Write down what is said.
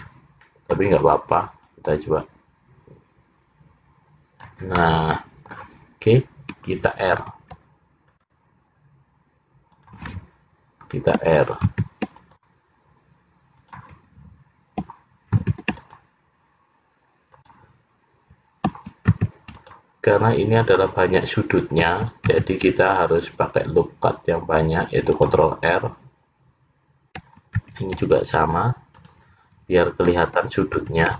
tapi nggak apa-apa, kita coba. Nah, oke, kita R. Karena ini adalah banyak sudutnya, jadi kita harus pakai loop cut yang banyak, yaitu Ctrl R. Ini juga sama, biar kelihatan sudutnya.